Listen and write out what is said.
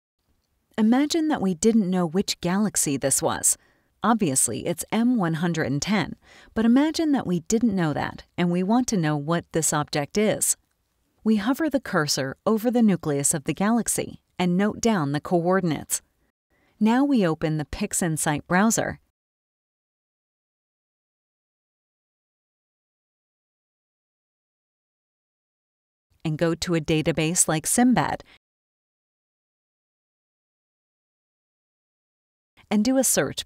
Imagine that we didn't know which galaxy this was. Obviously, it's M110, but imagine that we didn't know that and we want to know what this object is. We hover the cursor over the nucleus of the galaxy and note down the coordinates. Now we open the PixInsight browser. And go to a database like Simbad and do a search